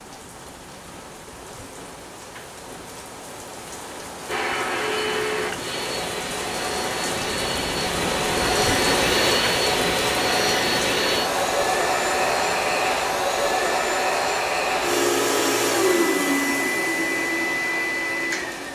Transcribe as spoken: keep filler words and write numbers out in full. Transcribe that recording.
(no speech)